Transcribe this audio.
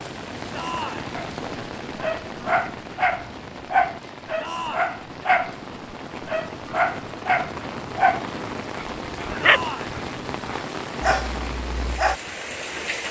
(no speech)